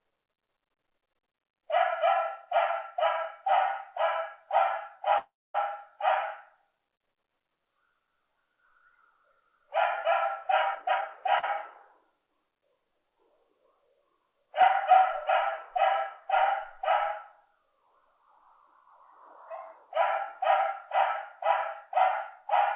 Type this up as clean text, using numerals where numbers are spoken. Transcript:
(no speech)